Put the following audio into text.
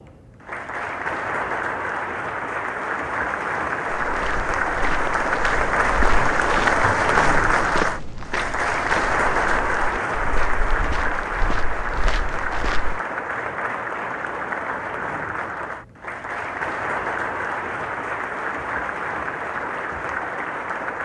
(no speech)